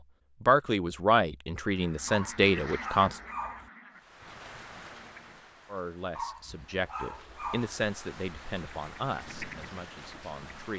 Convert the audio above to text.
Berkeley was right in treating the sense data which constitute or less subjective, in the sense that they depend upon us as much as upon the tree.